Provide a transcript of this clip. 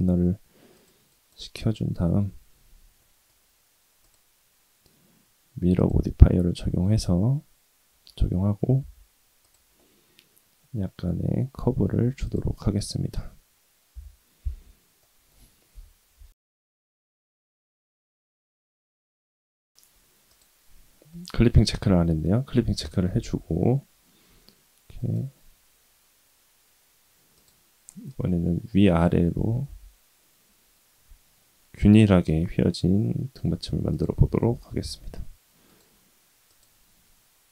분할을 시켜준 다음 미러 모디파이어를 적용하고 약간의 커브를 주도록 하겠습니다. 클리핑 체크를 안 했네요. 클리핑 체크를 해주고 이렇게 이번에는 위아래로 균일하게 휘어진 등받침을 만들어 보도록 하겠습니다.